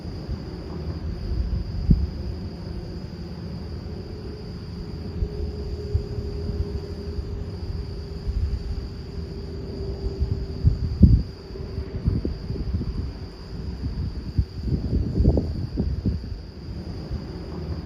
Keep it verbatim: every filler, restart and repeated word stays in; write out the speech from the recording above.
(no speech)